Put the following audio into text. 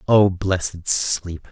O blessed sleep!